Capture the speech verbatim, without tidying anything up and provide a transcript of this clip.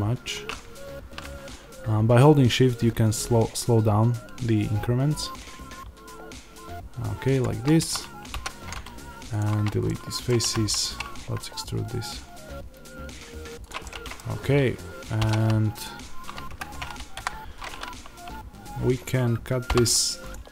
much. Um, by holding shift you can slow slow down the increments. Okay, like this. And delete these faces. Let's extrude this. Okay, and we can cut this